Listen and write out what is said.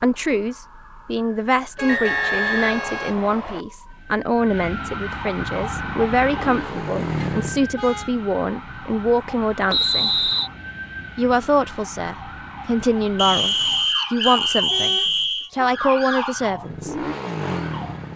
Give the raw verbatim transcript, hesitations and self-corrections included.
Untruths, being the vest and breeches united in one piece, and ornamented with fringes, were very comfortable and suitable to be worn in walking or dancing. "You are thoughtful, sir," continued Morrel. "You want something. Shall I call one of the servants?"